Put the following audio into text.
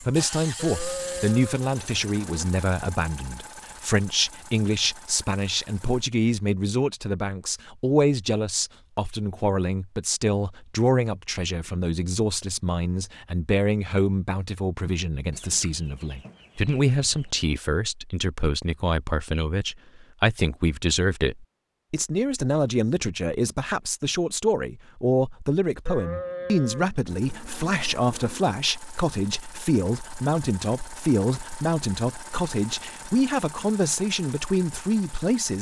From this time forth, the Newfoundland fishery was never abandoned. French, English, Spanish and Portuguese made resort to the banks, always jealous, often quarrelling, but still drawing up treasure from those exhaustless mines and bearing home bountiful provision against the season of length. "Didn't we have some tea first?" interposed Nikolai Parfenovitch. "I think we've deserved it." Its nearest analogy in literature is perhaps the short story, or the lyric poem. Scenes rapidly, flash after flash, cottage, field, mountaintop, cottage. We have a conversation between three places.